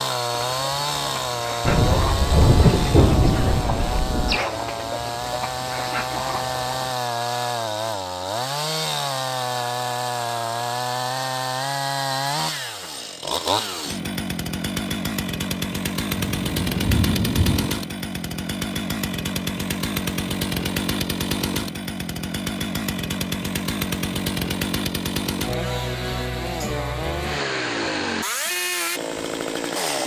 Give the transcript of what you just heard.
(no speech)